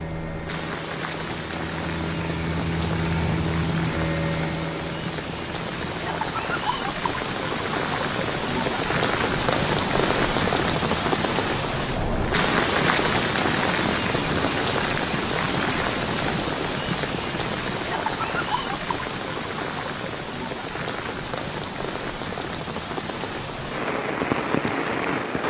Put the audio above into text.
(no speech)